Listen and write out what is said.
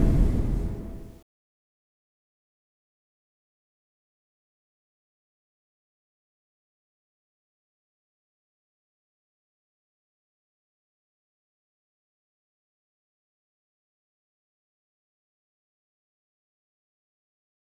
(no speech)